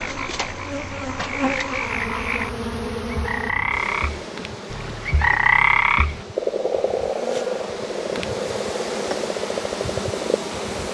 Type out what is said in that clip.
(no speech)